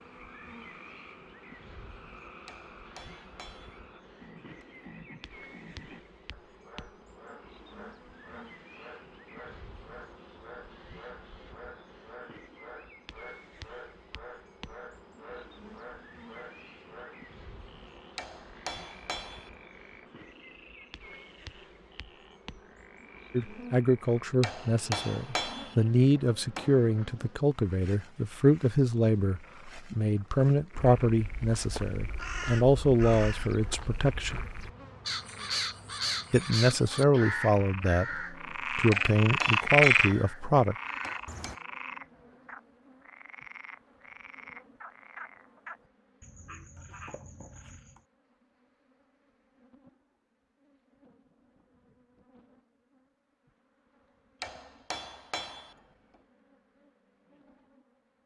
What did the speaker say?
Agriculture necessary. The need of securing to the cultivator the fruit of his labor made permanent property necessary, and also laws for its protection. It necessarily followed that, to obtain equality of product,